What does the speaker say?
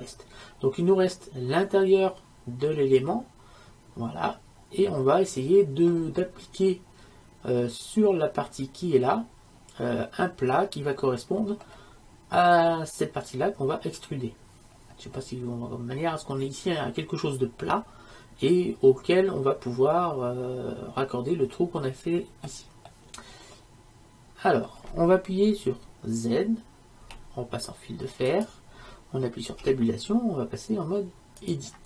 Donc il nous reste l'intérieur de l'élément, voilà, et on va essayer d'appliquer sur la partie qui est là un plat qui va correspondre à cette partie là qu'on va extruder. Je ne sais pas si on va de manière à ce qu'on ait ici quelque chose de plat et auquel on va pouvoir raccorder le trou qu'on a fait ici. Alors on va appuyer sur Z, on passe en fil de fer, on appuie sur tabulation, on va passer en mode Edit.